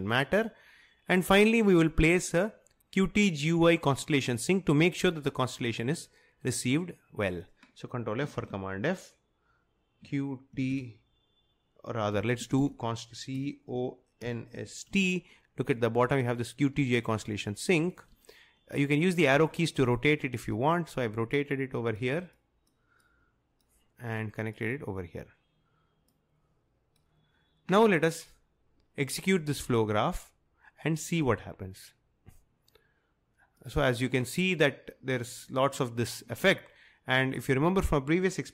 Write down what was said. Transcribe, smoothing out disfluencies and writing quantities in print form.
matter. And finally, we will place a Qt GUI constellation sync to make sure that the constellation is received well. So Control F for Command F, Qt, or rather let's do CONST. Look at the bottom, you have this Qt GUI constellation sync. You can use the arrow keys to rotate it if you want. So I've rotated it over here and connected it over here. Now let us execute this flow graph and see what happens. So as you can see that there's lots of this effect, and if you remember from a previous